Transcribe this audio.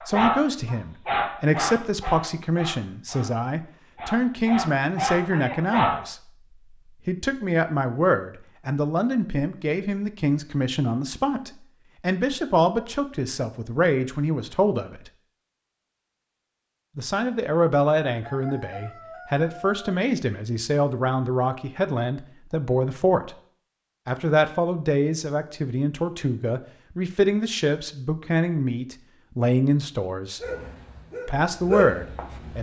So he goes to him. And accept this poxy commission, says I. Turn king's man and save your neck and ours. He took me at my word, and the London pimp gave him the king's commission on the spot. And Bishop all but choked himself with rage when he was told of it. The sign of the Arabella at anchor in the bay had at first amazed him as he sailed round the rocky headland that bore the fort. After that followed days of activity in Tortuga, refitting the ships, boucanning meat, laying in stores. Pass the word,